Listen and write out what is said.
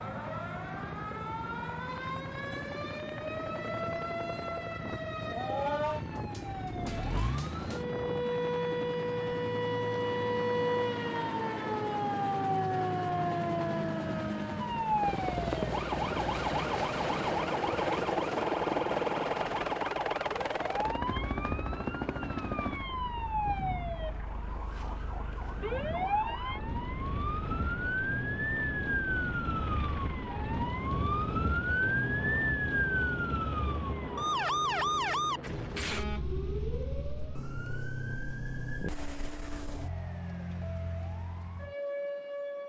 (no speech)